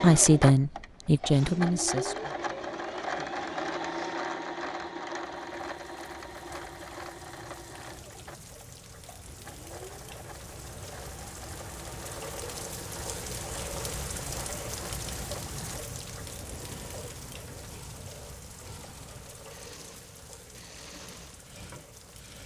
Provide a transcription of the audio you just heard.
I see then, if gentleman insists.